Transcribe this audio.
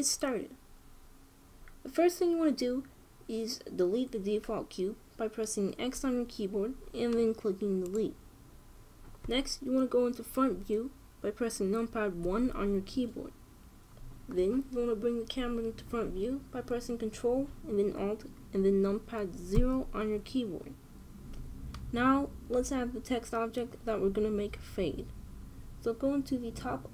Get started. The first thing you want to do is delete the default cube by pressing X on your keyboard and then clicking delete. Next, you want to go into front view by pressing numpad 1 on your keyboard. Then you want to bring the camera into front view by pressing Control and then Alt and then numpad 0 on your keyboard. Now let's add the text object that we're going to make fade. So go into the top